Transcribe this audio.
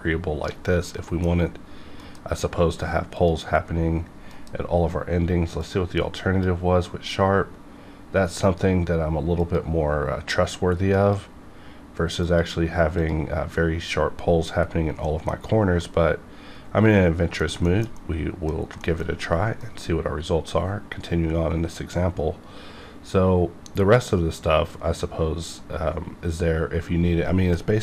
agreeable like this. If we wanted, I suppose, to have pulls happening at all of our endings. Let's see what the alternative was with sharp. That's something that I'm a little bit more trustworthy of versus actually having very sharp pulls happening in all of my corners. But I'm in an adventurous mood. We will give it a try and see what our results are, continuing on in this example. So the rest of the stuff, I suppose, is there if you need it. I mean, it's basically